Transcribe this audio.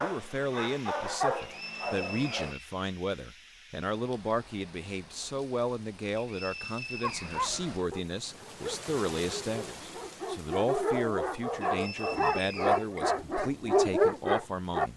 We were fairly in the Pacific, that region of fine weather, and our little barkie had behaved so well in the gale that our confidence in her seaworthiness was thoroughly established, so that all fear of future danger from bad weather was completely taken off our minds.